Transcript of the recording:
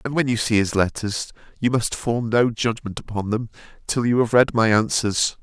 and when you see his letters, you must form no judgment upon them till you have read my answers.